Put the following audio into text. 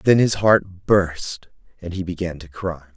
Then his heart burst, and he began to cry.